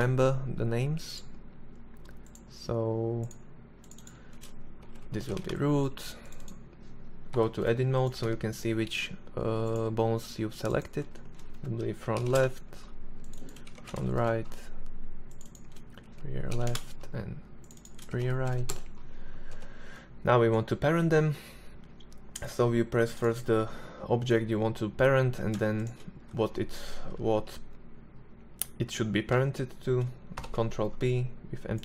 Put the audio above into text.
remember the names. So this will be root. Go to edit mode so you can see which bones you've selected. Do it from left, from right, rear left and rear right. Now we want to parent them. So you press first the object you want to parent and then what it should be parented to. Ctrl P with empty